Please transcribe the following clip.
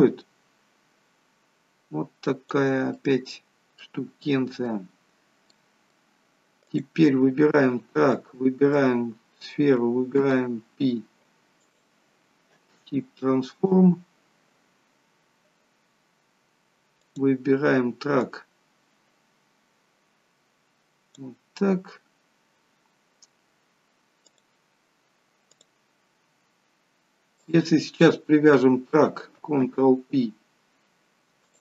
Вот такая опять штукенция. Теперь выбираем трак, выбираем сферу, выбираем P, тип трансформ, выбираем трак. Вот так. Если сейчас привяжем трак, Ctrl-P,